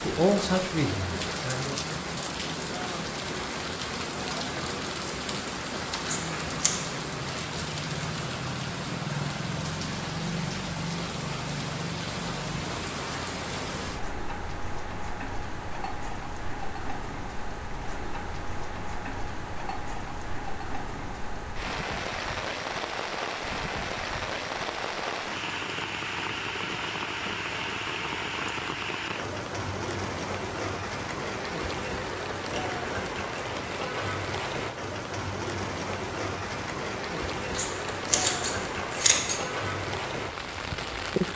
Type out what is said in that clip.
all such reasons.